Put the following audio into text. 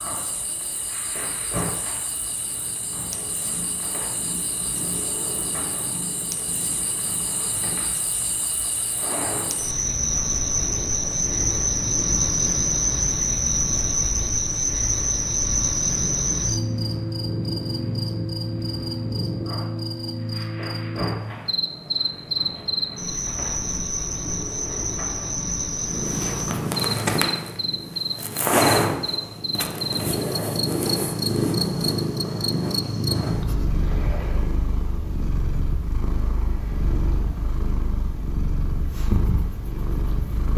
(no speech)